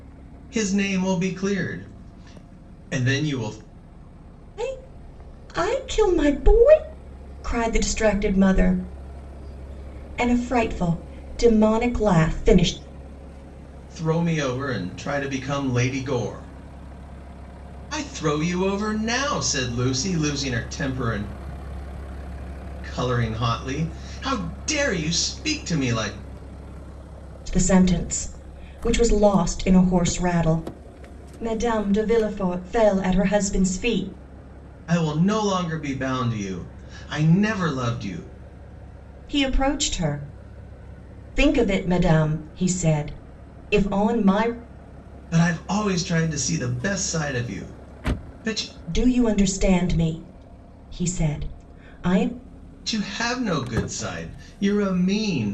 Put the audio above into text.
His name will be cleared. And then you will... I killed my boy? Cried the distracted mother. And a frightful, demonic laugh finished. Throw me over and try to become Lady Gore. I throw you over now, said Lucy, losing her temper and coloring hotly. How dare you speak to me like... The sentence, which was lost in a hoarse rattle. Madame de Villefort fell at her husband's feet. I will no longer be bound to you. I never loved you. He approached her. Think of it, madame, he said. If on my... But I've always tried to see the best side of you. But do you understand me? He said. You have no good side. You're a mean,